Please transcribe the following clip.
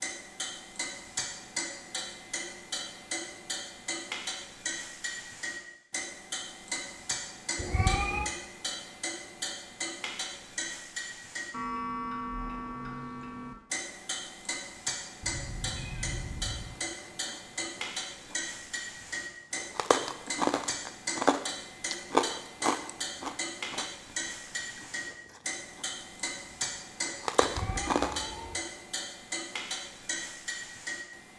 (no speech)